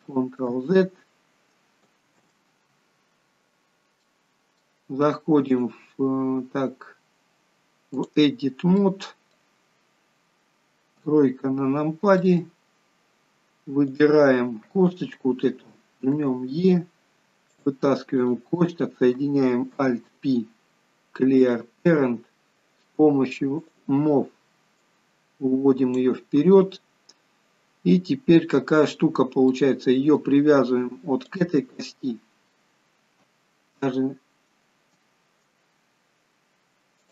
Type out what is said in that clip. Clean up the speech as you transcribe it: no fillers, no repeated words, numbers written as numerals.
Ctrl-Z. Заходим в Edit Mode. Тройка на нампаде. Выбираем косточку вот эту. Жмем E. Вытаскиваем кость. Отсоединяем Alt-P. Clear Parent. С помощью MOV уводим ее вперед. И теперь какая штука получается. Ее привязываем вот к этой кости. Даже